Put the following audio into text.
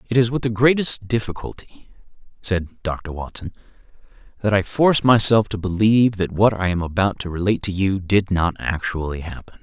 "It is with the greatest difficulty," said Dr. Watson, "that I force myself to believe that what I am about to relate to you did not actually happen.